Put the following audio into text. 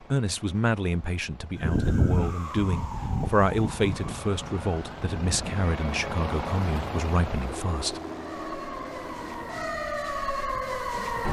Ernest was madly impatient to be out in the world and doing, for our ill-fated first revolt that had miscarried in the Chicago Commune was ripening fast.